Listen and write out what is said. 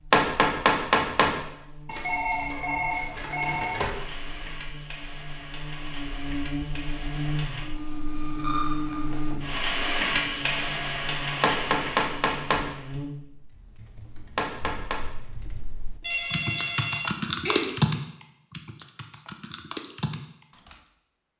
(no speech)